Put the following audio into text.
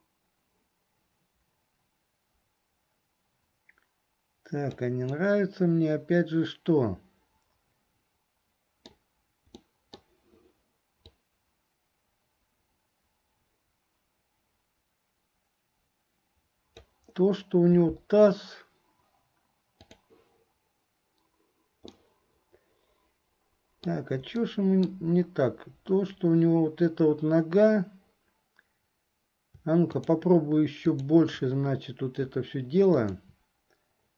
Так, а не нравится мне опять же что? То, что у него таз так, а чё ж ему не так? То, что у него вот эта вот нога. А ну-ка попробую еще больше, значит, вот это все дело